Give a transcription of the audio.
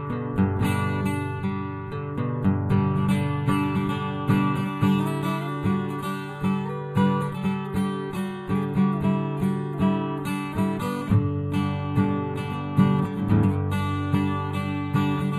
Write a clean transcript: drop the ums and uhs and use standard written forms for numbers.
(no speech)